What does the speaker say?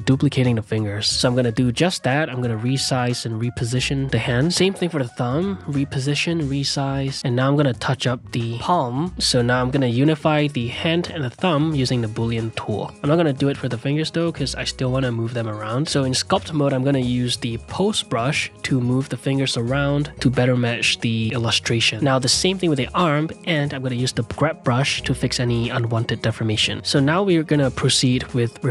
duplicating the fingers. So I'm gonna do just that. I'm gonna resize and reposition the hand. Same thing for the thumb, reposition, resize, and now I'm gonna touch up the palm. So now I'm gonna unify the hand and the thumb using the Boolean tool. I'm not gonna do it for the fingers though, because I still wanna move them around. So in sculpt mode, I'm gonna use the pose brush to move the fingers around to better match the illustration. Now the same thing with the arm, and I'm gonna use the grab brush to fix any unwanted deformation. So now we're gonna proceed with